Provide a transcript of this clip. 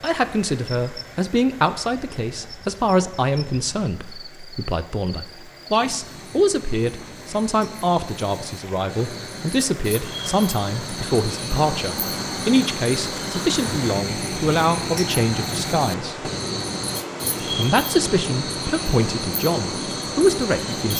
I had considered her as being outside the case as far as I am concerned, replied Thorndyke. Weiss always appeared sometime after Jarvis's arrival and disappeared sometime before his departure, in each case sufficiently long to allow of a change of disguise. And that suspicion could have pointed to John, who was directly